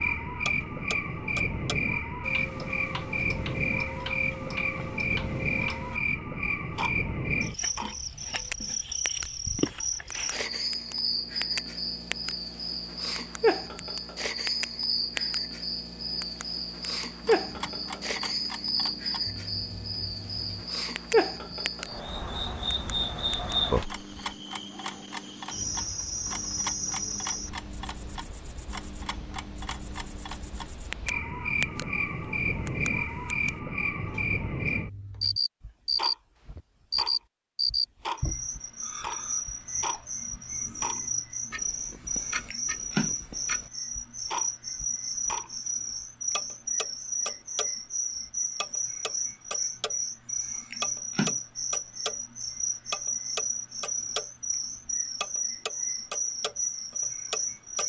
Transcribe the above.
(no speech)